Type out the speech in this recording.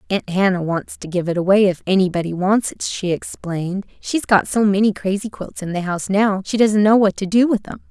Aunt Hannah wants to give it away if anybody wants it, she explained. She's got so many crazy quilts in the house now, she doesn't know what to do with them.